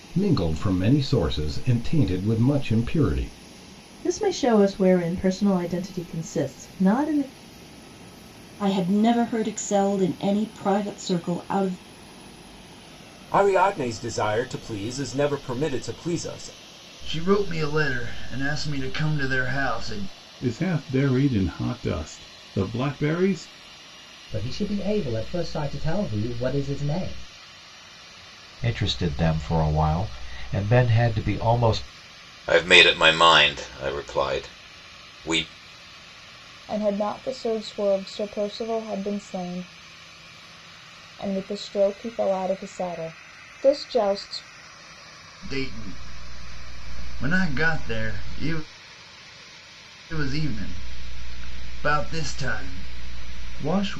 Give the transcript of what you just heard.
mingled from many sources and tainted with much impurity. This may show us wherein personal identity consists, not in... I had never heard excelled in any private circle out of... Ariadne's desire to please is never permitted to please us. She wrote me a letter and asked me to come to their house and... is half buried in hot dust. The blackberries? But he should be able at first sight to tell you what is his name. Interested them for a while, and Ben had to be almost... I've made up my mind, I replied. We... And had not the sword swerved, Sir Percival had been slain, and with the stroke he fell out of his saddle. This jousts... Dayton. When I got there, it was evening. About this time. Wash